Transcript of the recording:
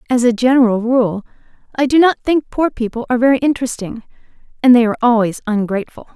As a general rule, I do not think poor people are very interesting, and they are always ungrateful.